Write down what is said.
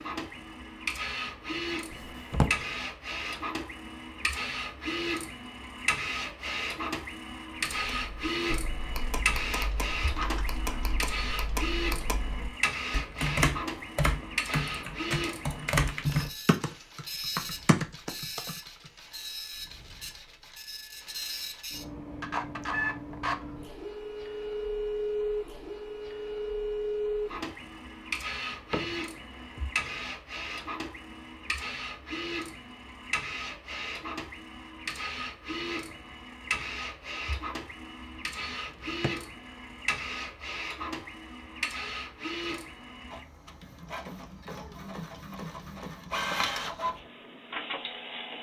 (no speech)